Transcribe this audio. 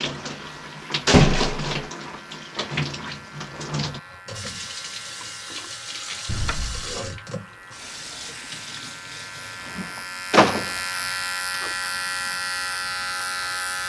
(no speech)